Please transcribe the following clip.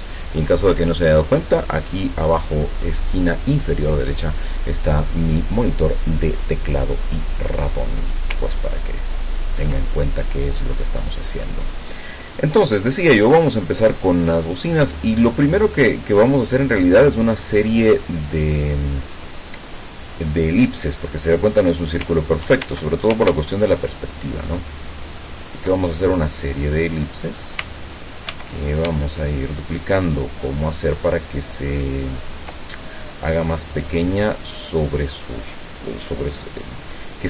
Y en caso de que no se haya dado cuenta, aquí abajo, esquina inferior derecha, está mi monitor de teclado y ratón, pues para que tengan en cuenta qué es lo que estamos haciendo. Entonces, decía yo, vamos a empezar con las bocinas, y lo primero que vamos a hacer en realidad es una serie de elipses, porque se da cuenta no es un círculo perfecto, sobre todo por la cuestión de la perspectiva, ¿no? Que vamos a hacer una serie de elipses que vamos a ir duplicando. Cómo hacer para que se haga más pequeña que